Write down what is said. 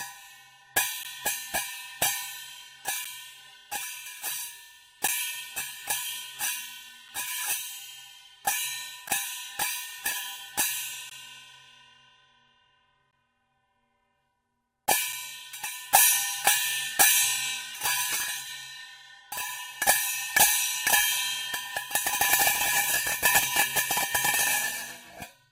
(no speech)